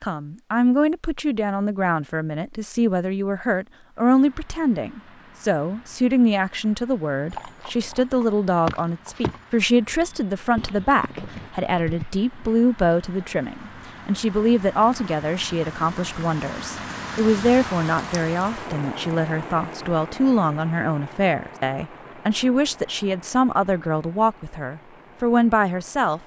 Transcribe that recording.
Come, I'm going to put you down on the ground for a minute to see whether you were hurt or only pretending." So, suiting the action to the word, she stood the little dog on its feet, for she had twisted the front to the back, had added a deep blue bow to the trimming, and she believed that altogether she had accomplished wonders. It was therefore not very often that she let her thoughts dwell too long on her own affairs, and she wished that she had some other girl to walk with her, for when by herself